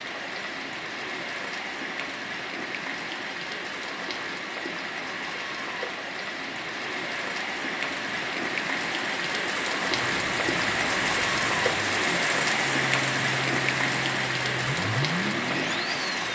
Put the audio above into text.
(no speech)